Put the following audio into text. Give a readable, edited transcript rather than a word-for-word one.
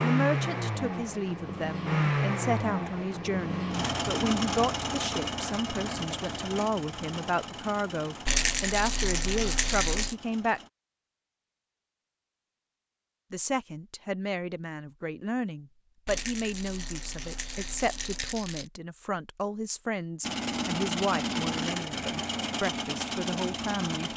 The merchant took his leave of them, and set out on his journey. But when he got to the ship, some persons went to law with him about the cargo, and after a deal of trouble he came back. The second had married a man of great learning, but he made no use of it, except to torment and affront all his friends, and his wife more than any of them, breakfast for the whole family.